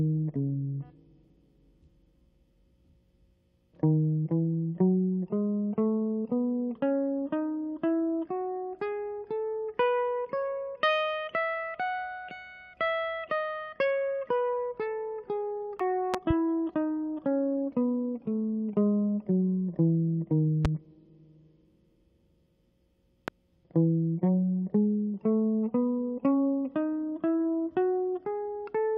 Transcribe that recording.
(no speech)